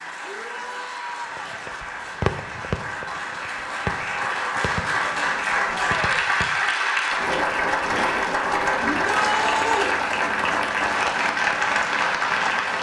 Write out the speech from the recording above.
(no speech)